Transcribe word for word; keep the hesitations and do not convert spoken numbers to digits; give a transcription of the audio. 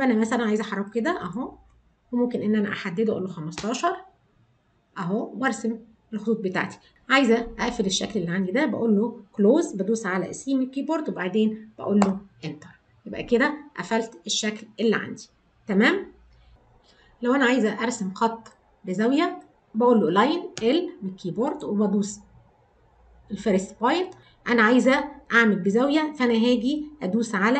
فانا مثلا عايزه احركه كده اهو، وممكن ان انا احدده اقول له خمستاشر اهو وارسم الخطوط بتاعتي. عايزه اقفل الشكل اللي عندي ده بقول له كلوز، بدوس على اسم الكيبورد وبعدين بقول له انتر، يبقى كده قفلت الشكل اللي عندي. تمام. لو انا عايزه ارسم خط بزاويه بقول له لاين ال من الكيبورد وبدوس الفيرست بوينت. انا عايزه اعمل بزاويه فانا هاجي ادوس على